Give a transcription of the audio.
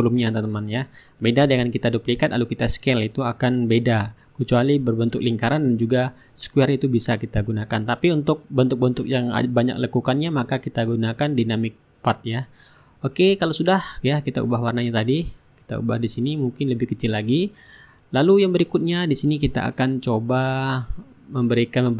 sebelumnya teman-teman ya. Beda dengan kita duplikat lalu kita scale, itu akan beda. Kecuali berbentuk lingkaran dan juga square itu bisa kita gunakan. Tapi untuk bentuk-bentuk yang banyak lekukannya maka kita gunakan dynamic path ya. Oke, kalau sudah ya kita ubah warnanya tadi. Kita ubah di sini mungkin lebih kecil lagi. Lalu yang berikutnya di sini kita akan coba memberikan